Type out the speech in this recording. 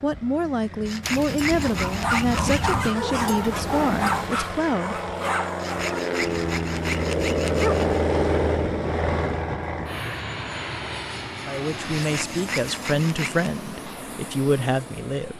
What more likely, more inevitable, than that such a thing should leave its scar, its cloud? By which we may speak as friend to friend, if you would have me live.